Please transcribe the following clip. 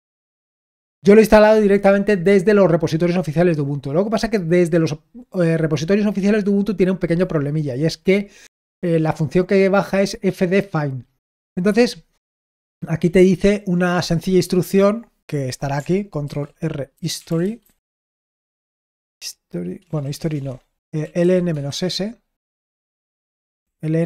Yo lo he instalado directamente desde los repositorios oficiales de Ubuntu. Lo que pasa es que desde los repositorios oficiales de Ubuntu tiene un pequeño problemilla, y es que la función que baja es fdfind. Entonces, aquí te dice una sencilla instrucción que estará aquí, control R history. Bueno, history no. ln-s.